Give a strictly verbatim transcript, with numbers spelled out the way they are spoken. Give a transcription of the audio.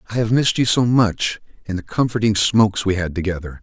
I have missed you so much, and the comforting smokes we had together.